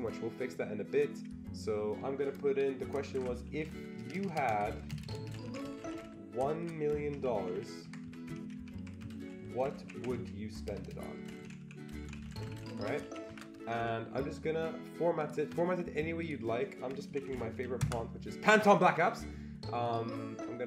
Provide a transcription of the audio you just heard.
Which we'll fix that in a bit. So I'm gonna put in, the question was, if you had $1 million, what would you spend it on? Alright? And I'm just gonna format it any way you'd like. I'm just picking my favorite font, which is Pantone Black Ops. I'm gonna